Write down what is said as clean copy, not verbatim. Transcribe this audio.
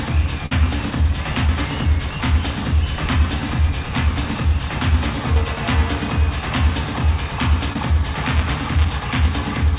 (no speech)